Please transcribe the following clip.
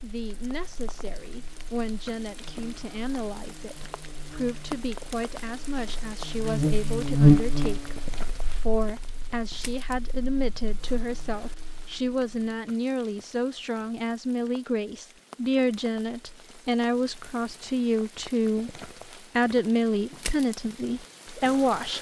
The necessary, when Janet came to analyze it, proved to be quite as much as she was able to undertake, for, as she had admitted to herself, she was not nearly so strong as Millie Grace. "Dear Janet, and I was cross to you too," added Millie penitently. "And wash,